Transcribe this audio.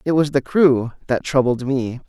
It was the crew that troubled me.